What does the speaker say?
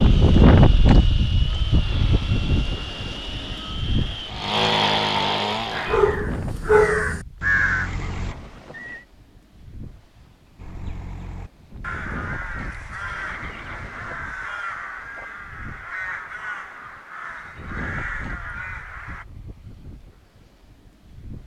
(no speech)